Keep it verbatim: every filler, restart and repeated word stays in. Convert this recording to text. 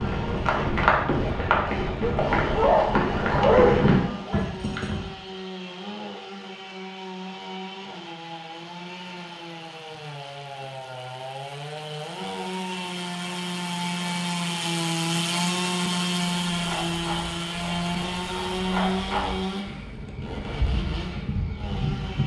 (no speech)